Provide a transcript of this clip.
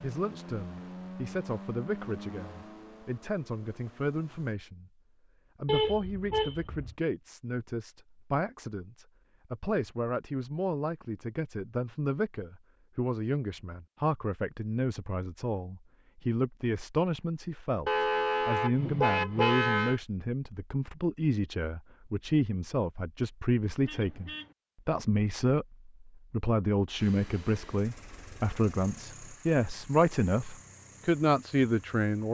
His lunch done, he set off for the vicarage again, intent on getting further information, and before he reached the vicarage gates noticed, by accident, a place whereat he was more likely to get it than from the vicar, who was a youngish man. Harker affected no surprise at all. He looked the astonishment he felt as the younger man rose and motioned him to the comfortable easy-chair which he himself had just previously taken. "That's me, sir," replied the old shoemaker briskly, after a glance. "Yes, right enough." "Could not see the train